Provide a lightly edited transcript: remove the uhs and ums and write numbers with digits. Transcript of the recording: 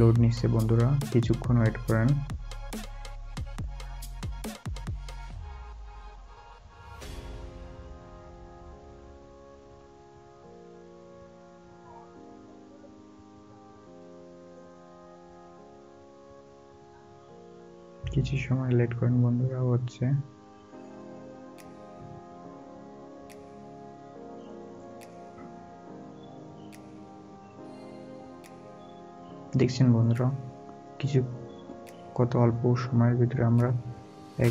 Load নিচ্ছে বন্ধুরা, কিছুক্ষণ ওয়েট করেন। কিছু সময় লেট করেন বন্ধুরা, হচ্ছে দেখছেন বন্ধুরা, কত অল্প সময়ের ভিতরে আমরা